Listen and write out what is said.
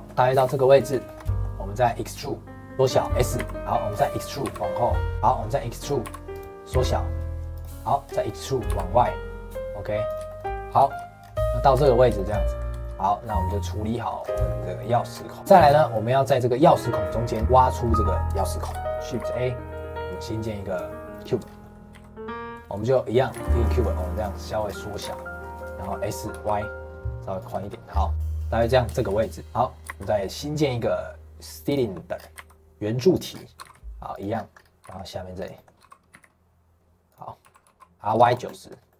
大约到这个位置，我们再 extrude 缩小 S， 好，我们再 extrude 往后，好，我们再 extrude 缩小，好，再 extrude 往外 ，OK， 好，那到这个位置这样子，好，那我们就处理好我们这个钥匙孔。再来呢，我们要在这个钥匙孔中间挖出这个钥匙孔 ，Shift A， 我们新建一个 cube， 我们就一样，一个 cube 我们这样稍微缩小，然后 S Y 稍微宽一点，好，大约这样这个位置，好，我们再新建一个 cylinder 圆柱体，好，一样，然后下面这里，好，RY90，